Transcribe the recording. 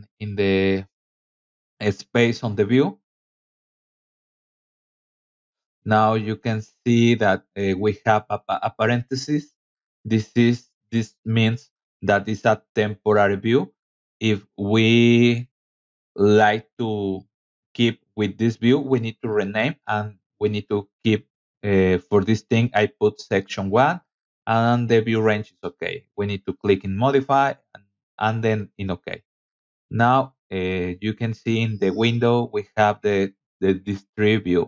in the space on the view. Now you can see that we have a parenthesis. This means that it's a temporary view. If we like to keep with this view, we need to rename, and we need to keep for this thing. I put section 1, and the view range is okay. We need to click in modify and then in OK. Now you can see in the window we have this tree view.